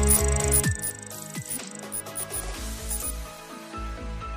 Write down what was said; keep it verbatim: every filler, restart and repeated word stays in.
(no speech)